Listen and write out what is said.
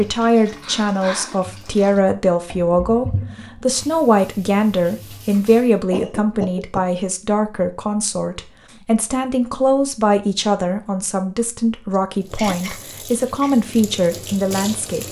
retired channels of Tierra del Fuego, the snow-white gander, invariably accompanied by his darker consort, and standing close by each other on some distant rocky point, is a common feature in the landscape.